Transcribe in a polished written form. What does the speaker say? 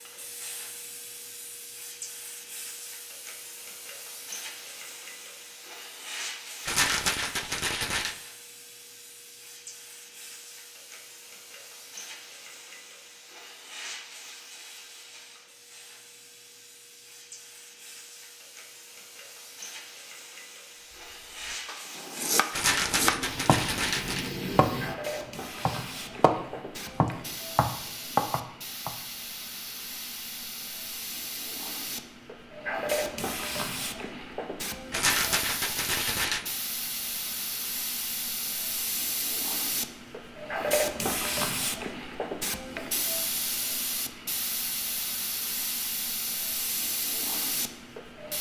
(no speech)